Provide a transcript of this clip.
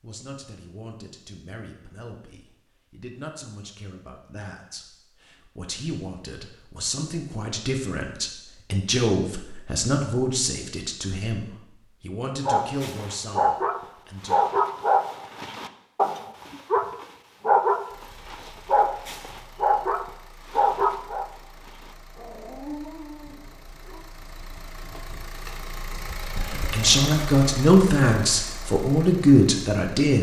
was not that he wanted to marry Penelope. He did not so much care about that. What he wanted was something quite different, and Jove has not vouchsafed it to him. He wanted to kill your son, and shall I got no thanks for all the good that I did.